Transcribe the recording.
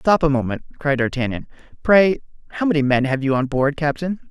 "Stop a moment," cried D'Artagnan. "Pray, how many men have you on board, Captain?"